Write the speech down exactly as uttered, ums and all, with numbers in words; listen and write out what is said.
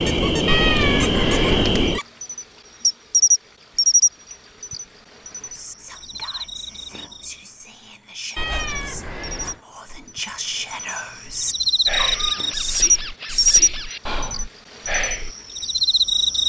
Sometimes the things you see in the shadows are more than just shadows. A C C R A